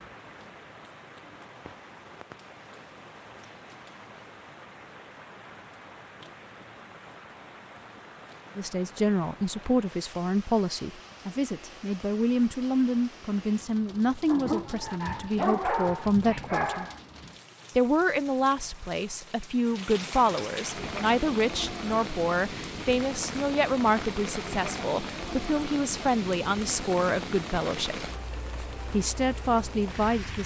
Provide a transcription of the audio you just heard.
The States-General in support of his foreign policy. A visit made by William to London convinced him that nothing was at present to be hoped for from that quarter. There were in the last place a few good followers, neither rich nor poor, famous nor yet remarkably successful, with whom he was friendly on the score of good fellowship. He steadfastly divided his